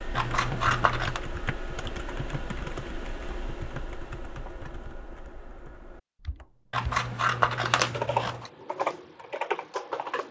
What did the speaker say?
(no speech)